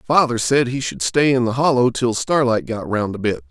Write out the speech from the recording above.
Father said he should stay in the hollow till Starlight got round a bit.